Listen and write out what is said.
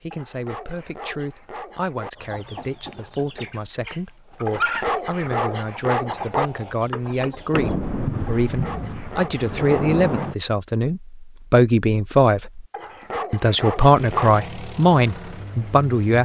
He can say with perfect truth, "I once carried the ditch at the 4th with my second," or "I remember when I drove into the bunker guarding the 8th green," or even "I did a 3 at the 11th this afternoon," bogey being 5. And does your partner cry, "Mine," and bundle you out